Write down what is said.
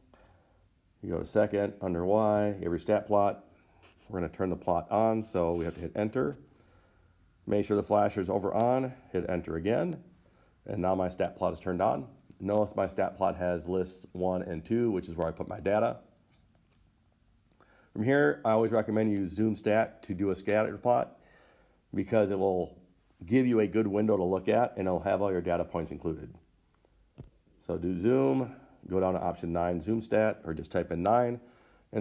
You go to second, under Y, you have your stat plot. We're going to turn the plot on, so we have to hit enter. Make sure the flasher is over on, hit enter again. And now my stat plot is turned on. Notice my stat plot has lists 1 and 2, which is where I put my data. From here, I always recommend you use Zoom Stat to do a scatter plot because it will give you a good window to look at and it'll have all your data points included. So do Zoom, go down to option 9, Zoom Stat, or just type in 9.